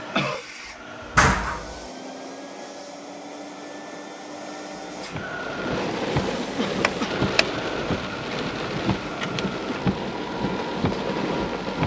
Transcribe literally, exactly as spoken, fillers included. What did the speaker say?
(no speech)